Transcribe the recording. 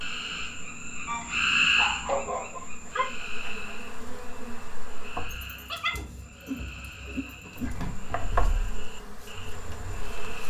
(no speech)